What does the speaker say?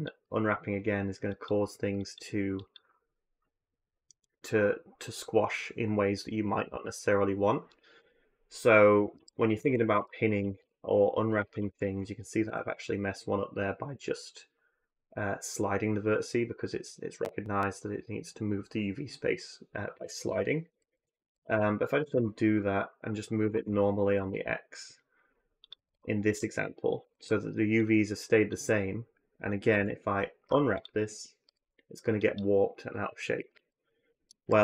unwrapping again is going to cause things to squash in ways that you might not necessarily want. So when you're thinking about pinning or unwrapping things, you can see that I've actually messed one up there by just sliding the vertice, because it's recognized that it needs to move the UV space by sliding. But if I just undo that and just move it normally on the X in this example, so that the UVs have stayed the same, and again if I unwrap this, it's going to get warped and out of shape.